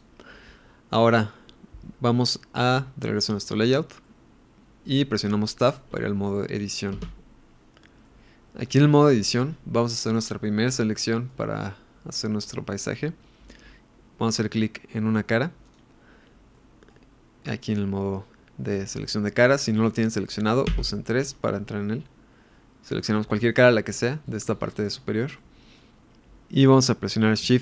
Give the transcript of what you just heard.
Ahora vamos de regreso a nuestro layout y presionamos Tab para ir al modo de edición. Aquí en el modo de edición vamos a hacer nuestra primera selección para hacer nuestro paisaje. Vamos a hacer clic en una cara, aquí en el modo de selección de cara. Si no lo tienen seleccionado, usen 3 para entrar en él. Seleccionamos cualquier cara, la que sea, de esta parte de superior. Y vamos a presionar Shift